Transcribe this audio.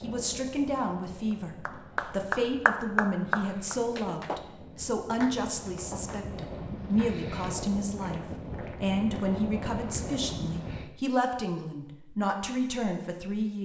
He was stricken down with fever. The fate of the woman he had so loved, so unjustly suspected, nearly cost him his life; and when he recovered sufficiently, he left England, not to return for 3 years.